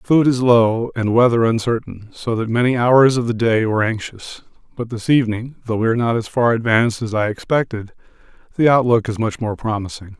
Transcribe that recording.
Food is low and weather uncertain, so that many hours of the day were anxious. But this evening, though we are not as far advanced as I expected, the outlook is much more promising.